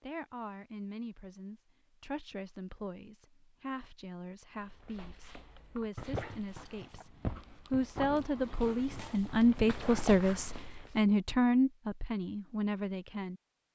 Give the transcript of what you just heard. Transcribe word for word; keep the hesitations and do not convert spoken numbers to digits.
There are in many prisons treacherous employees, half jailers, half thieves, who assist in escapes, who sell to the police an unfaithful service, and who turn a penny whenever they can.